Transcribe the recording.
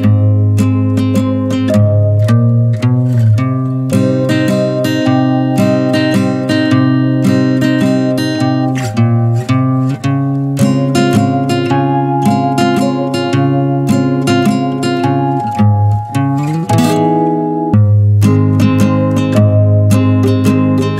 (no speech)